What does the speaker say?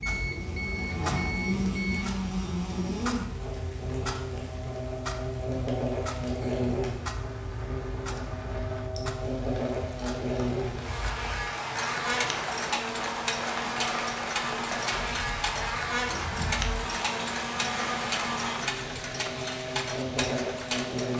(no speech)